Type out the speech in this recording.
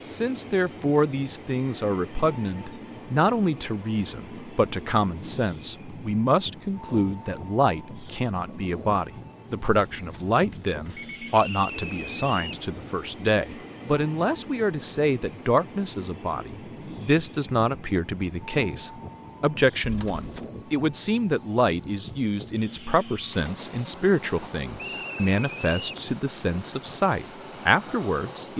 Since therefore these things are repugnant, not only to reason, but to common sense, we must conclude that light cannot be a body. The production of light, then, ought not to be assigned to the first day. But unless we are to say that darkness is a body, this does not appear to be the case. Objection 1. It would seem that light is used in its proper sense in spiritual things, manifest to the sense of sight. Afterwards,